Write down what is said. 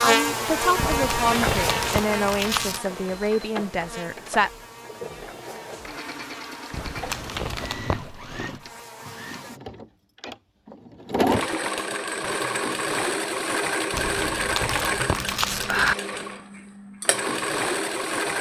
The top is a palm tree in an oasis of the Arabian desert set.